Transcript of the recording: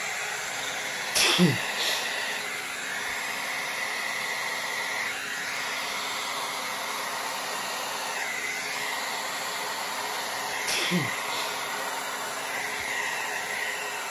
(no speech)